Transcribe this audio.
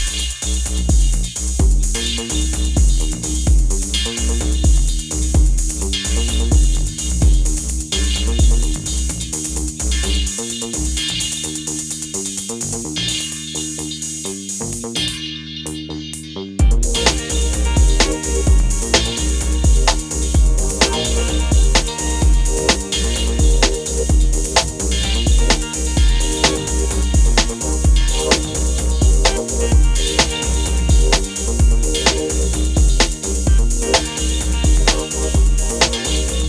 (no speech)